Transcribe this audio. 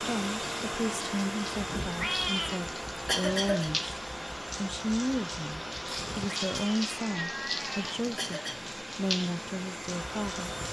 Then the priest turned himself about and said, "Orange." And she knew him. He was her own son, of Joseph, named after his dear father.